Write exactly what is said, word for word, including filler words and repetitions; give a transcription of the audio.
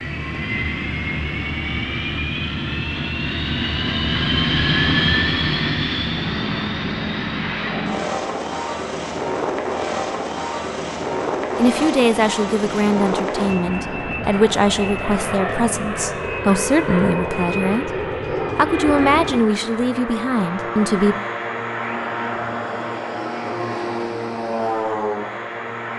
In a few days I shall give a grand entertainment, at which I shall request their presence. Most certainly, replied her aunt. How could you imagine we should leave you behind, and to be